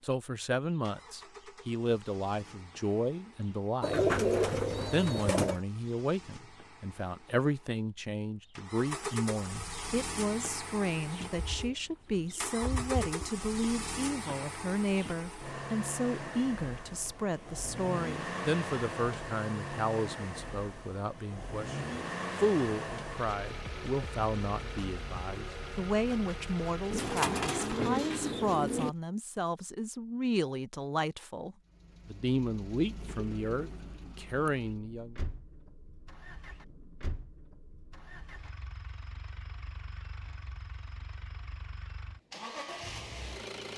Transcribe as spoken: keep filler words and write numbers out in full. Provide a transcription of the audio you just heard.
So for seven months, he lived a life of joy and delight. Then one morning he awakened and found everything changed to grief and mourning. It was strange that she should be so ready to believe evil of her neighbor and so eager to spread the story. Then for the first time the talisman spoke without being questioned. "Fool," it cried, "wilt thou not be advised?" The way in which mortals practice pious frauds on themselves is really delightful. The demon leaped from the earth, carrying the young...